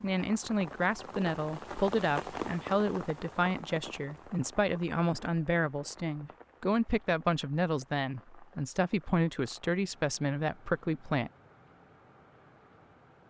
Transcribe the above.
Nan instantly grasped the nettle, pulled it out, and held it with a defiant gesture, in spite of the almost unbearable sting. "Go and pick that bunch of nettles, then," and Stuffy pointed to a sturdy specimen of that prickly plant.